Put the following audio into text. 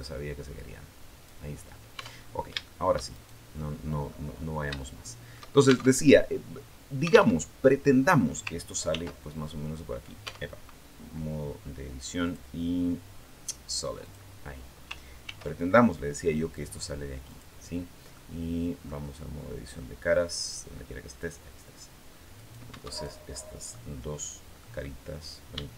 sabía que se querían. Ahí está. Ok, ahora sí, no vayamos más. Entonces decía, digamos, pretendamos que esto sale pues más o menos por aquí. Modo de edición y solid. Ahí. Pretendamos, le decía yo, que esto sale de aquí, ¿sí? Y vamos al modo de edición de caras, donde quiera que estés, ahí estás. Entonces estas dos caritas bonitas